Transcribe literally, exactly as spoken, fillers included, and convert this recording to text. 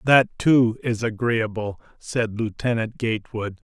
"That, too, is agreeable," said Lieutenant Gatewood.